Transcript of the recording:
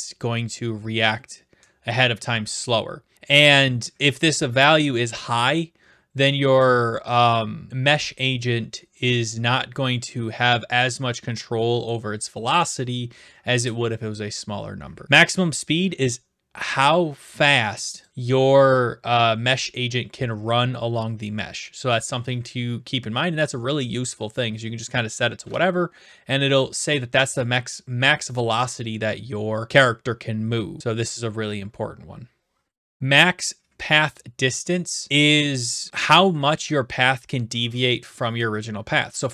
it's going to react ahead of time slower. And if this value is high, then your mesh agent is not going to have as much control over its velocity as it would if it was a smaller number. Maximum speed is how fast your mesh agent can run along the mesh. So that's something to keep in mind. And that's a really useful thing. So you can just kind of set it to whatever, and it'll say that that's the max velocity that your character can move. So this is a really important one. Max path distance is how much your path can deviate from your original path. So